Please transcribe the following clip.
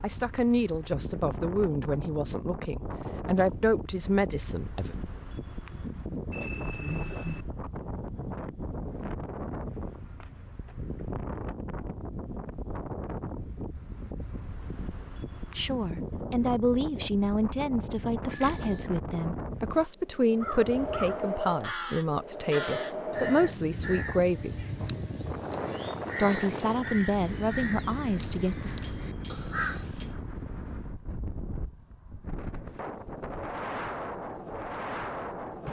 I stuck a needle just above the wound when he wasn't looking, and I've doped his medicine ever. Sure, and I believe she now intends to fight the Flatheads with them. A cross between pudding, cake and pie, remarked Tavia, but mostly sweet gravy. Dorothy sat up in bed, rubbing her eyes to get the...